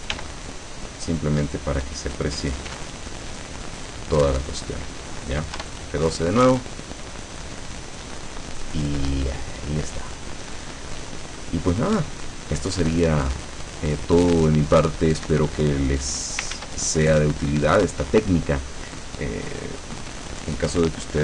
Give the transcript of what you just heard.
simplemente para que se aprecie toda la cuestión. Ya, F12 de nuevo, y ahí está. Y pues nada, esto sería todo de mi parte. Espero que les sea de utilidad esta técnica. En caso de que ustedes